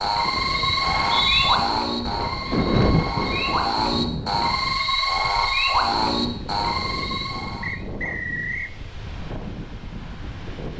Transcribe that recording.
(no speech)